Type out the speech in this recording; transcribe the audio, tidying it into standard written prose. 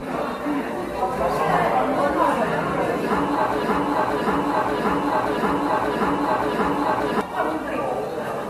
(no speech)